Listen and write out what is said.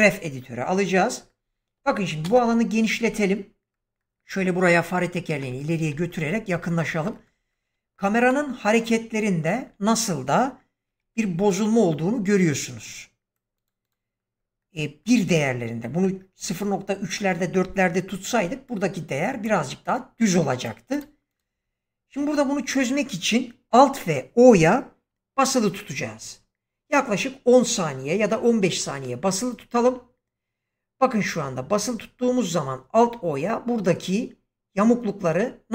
Ref editörü alacağız. Bakın şimdi bu alanı genişletelim. Şöyle buraya fare tekerleğini ileriye götürerek yakınlaşalım. Kameranın hareketlerinde nasıl da bir bozulma olduğunu görüyorsunuz. Bir değerlerinde bunu 0.3'lerde 4'lerde tutsaydık buradaki değer birazcık daha düz olacaktı. Şimdi burada bunu çözmek için Alt ve O'ya basılı tutacağız. Yaklaşık 10 saniye ya da 15 saniye basılı tutalım. Bakın şu anda basılı tuttuğumuz zaman Alt O'ya buradaki yamuklukları